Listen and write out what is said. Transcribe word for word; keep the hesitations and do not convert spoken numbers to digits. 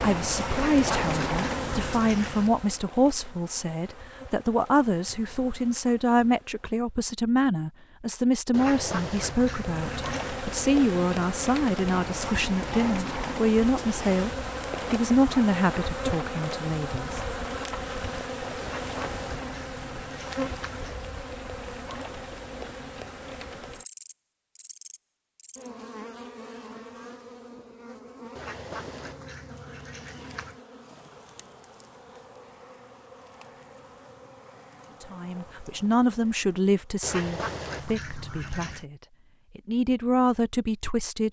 I was surprised, however, to find from what Mr. Horsfall said that there were others who thought in so diametrically opposite a manner as the Mr. Morrison he spoke about. But see, you were on our side in our discussion at dinner, were you not, Miss Hale? He was not in the habit of talking to ladies." Time which none of them should live to see, thick to be plaited. It needed rather to be twisted